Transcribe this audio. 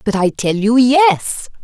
But I tell you yes.